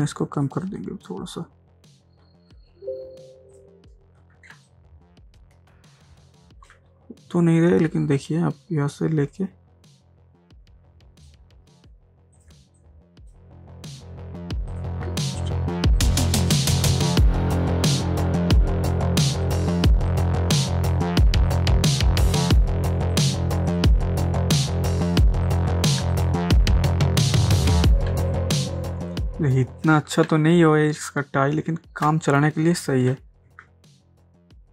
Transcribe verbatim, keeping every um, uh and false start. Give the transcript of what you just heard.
इसको कम कर देंगे थोड़ा सा। तो नहीं रहे, लेकिन देखिए आप यहाँ से लेके इतना अच्छा तो नहीं हो इसका टाई, लेकिन काम चलाने के लिए सही है।